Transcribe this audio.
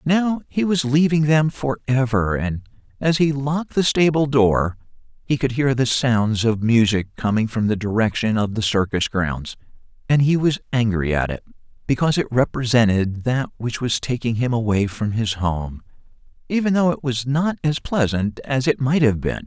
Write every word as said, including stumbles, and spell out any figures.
Now he was leaving them forever, and as he locked the stable door, he could hear the sounds of music coming from the direction of the circus grounds, and he was angry at it, because it represented that which was taking him away from his home, even though it was not as pleasant as it might have been.